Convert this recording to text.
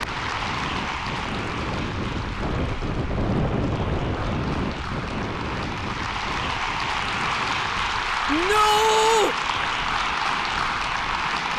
No!